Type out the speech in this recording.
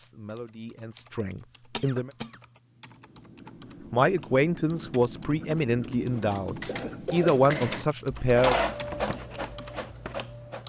melody and strength. My acquaintance was preeminently endowed. Either one of such a pair